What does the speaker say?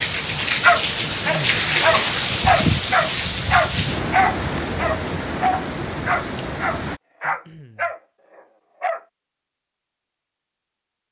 (no speech)